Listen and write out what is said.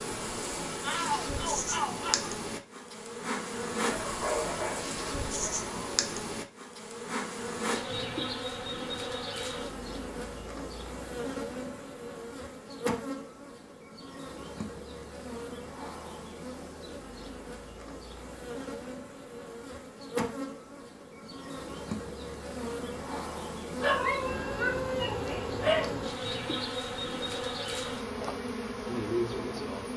(no speech)